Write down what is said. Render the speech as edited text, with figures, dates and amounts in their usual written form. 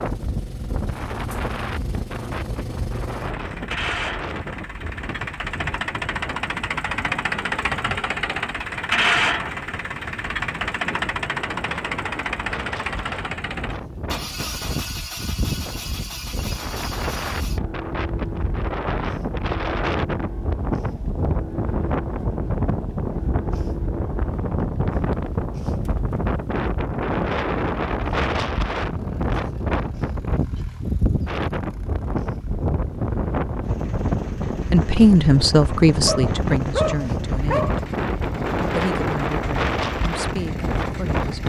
And pained himself grievously to bring his journey to an end. But he could not regret nor speak, for he was